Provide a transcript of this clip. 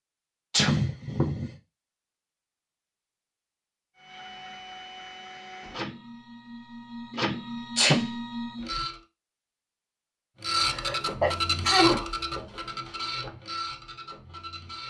(no speech)